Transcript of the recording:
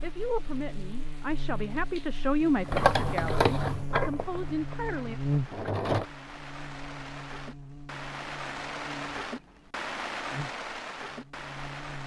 If you will permit me, I shall be happy to show you my picture gallery, composed entirely